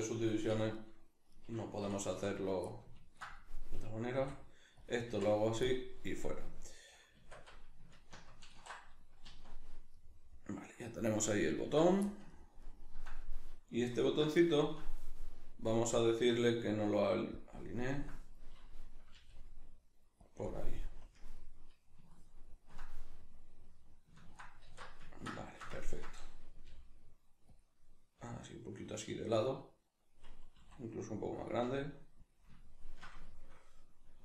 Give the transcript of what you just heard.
subdivisiones no podemos hacerlo de otra manera. Esto lo hago así y fuera. Vale, ya tenemos ahí el botón. Y este botoncito vamos a decirle que no lo alinee por ahí. Vale, perfecto. Así, un poquito así de lado, incluso un poco más grande.